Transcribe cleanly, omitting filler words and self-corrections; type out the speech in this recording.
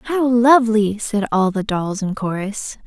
"How lovely!" said all the dolls in chorus.